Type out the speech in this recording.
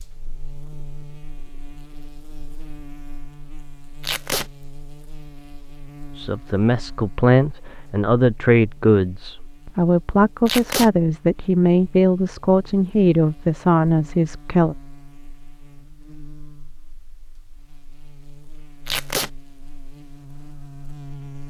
Of the mescal plant and other trade goods. I will pluck off his feathers that he may feel the scorching heat of the sun as his scalp.